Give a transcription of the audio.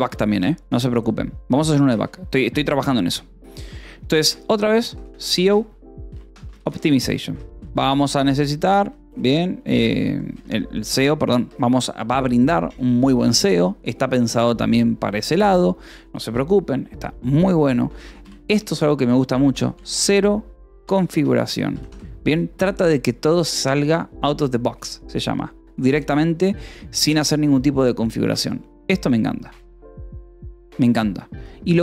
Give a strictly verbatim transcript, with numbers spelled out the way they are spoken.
back también, ¿eh? No se preocupen. Vamos a hacer uno de back. Estoy, estoy trabajando en eso. Entonces, otra vez, S E O Optimization. Vamos a necesitar, bien, eh, el, el S E O, perdón, vamos a, va a brindar un muy buen S E O. Está pensado también para ese lado. No se preocupen, está muy bueno. Esto es algo que me gusta mucho. Cero configuración. Bien, trata de que todo salga out of the box, se llama. Directamente, sin hacer ningún tipo de configuración. Esto me encanta. Me encanta. Y lo